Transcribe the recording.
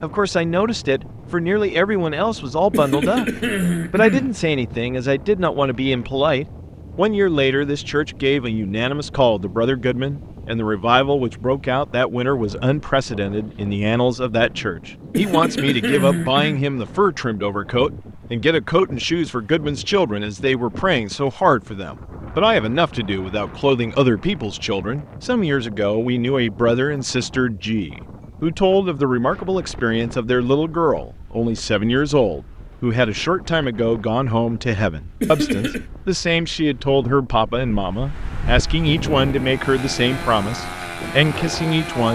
Of course, I noticed it, for nearly everyone else was all bundled up. But I didn't say anything, as I did not want to be impolite. 1 year later, this church gave a unanimous call to Brother Goodman, and the revival which broke out that winter was unprecedented in the annals of that church. He wants me to give up buying him the fur-trimmed overcoat and get a coat and shoes for Goodman's children, as they were praying so hard for them. But I have enough to do without clothing other people's children. Some years ago, we knew a brother and sister G, who told of the remarkable experience of their little girl, only 7 years old, who had a short time ago gone home to heaven. Substance, the same she had told her papa and mama, asking each one to make her the same promise, and kissing each one